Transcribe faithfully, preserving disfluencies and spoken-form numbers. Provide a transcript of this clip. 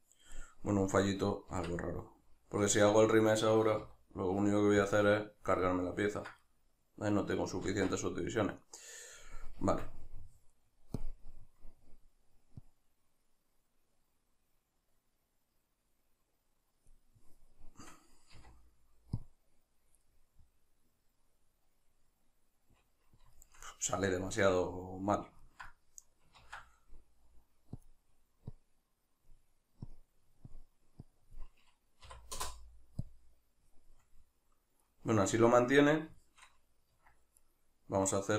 Bueno, un fallito, algo raro. Porque si hago el remesh ahora, lo único que voy a hacer es cargarme la pieza. Ahí no tengo suficientes subdivisiones. Vale. Sale demasiado mal. Bueno, así lo mantiene. Vamos a hacer